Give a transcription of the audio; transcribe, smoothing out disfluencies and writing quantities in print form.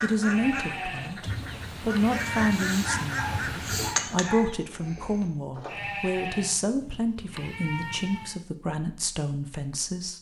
It is a native plant, but not found in this neighbourhood. I brought it from Cornwall, where it is so plentiful in the chinks of the granite stone fences.